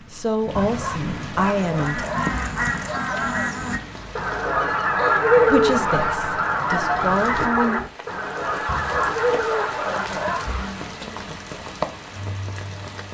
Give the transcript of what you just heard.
So awesome. I am, which is this? Disqualifying?